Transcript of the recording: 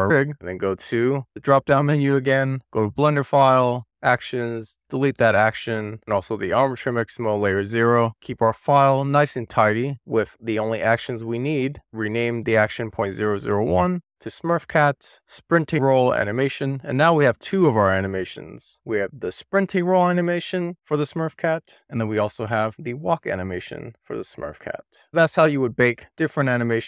rig, and then go to the drop-down menu again, go to Blender File, Actions, delete that action, and also the Armature XML layer 0. Keep our file nice and tidy with the only actions we need. Rename the action 0.001 to Smurfcat, sprinting roll animation, and now we have two of our animations. We have the sprinting roll animation for the Smurfcat, and then we also have the walk animation for the Smurfcat. That's how you would bake different animations